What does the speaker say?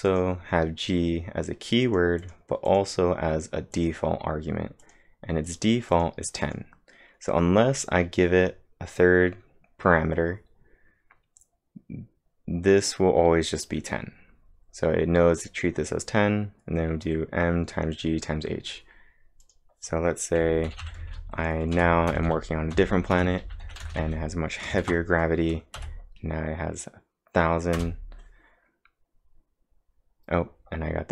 also have G as a keyword, but also as a default argument, and its default is 10. So unless I give it a third parameter, this will always just be 10. So it knows to treat this as 10, and then we'll do M times G times H. So let's say I now am working on a different planet, and it has much heavier gravity. Now it has 1,000. Oh, and I got